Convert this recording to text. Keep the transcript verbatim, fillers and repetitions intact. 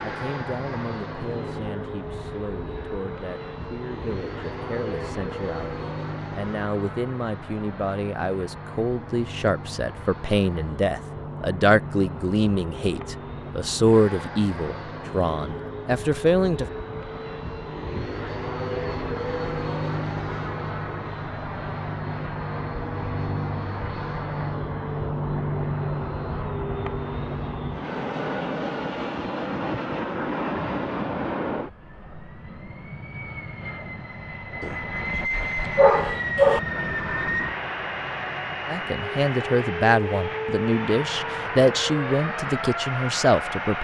I came down among the pale sand heaps slowly toward that queer village of careless sensuality, and now within my puny body I was coldly sharp-set for pain and death, a darkly gleaming hate, a sword of evil drawn. After failing to and handed her the bad one, the new dish, that she went to the kitchen herself to prepare.